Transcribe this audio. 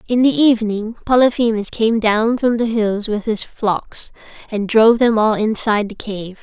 In the evening, Polyphemus came down from the hills with his flocks, and drove them all inside the cave.